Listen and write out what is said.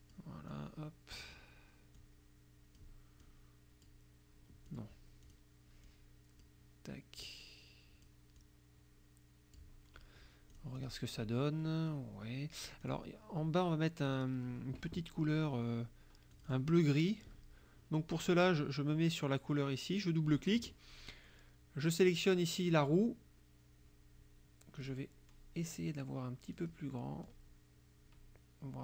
Voilà, hop. Non. Tac. On regarde ce que ça donne. Ouais. Alors en bas on va mettre une petite couleur, un bleu gris. Donc pour cela je me mets sur la couleur ici, je double-clique, je sélectionne ici la roue que je vais essayer d'avoir un petit peu plus grand.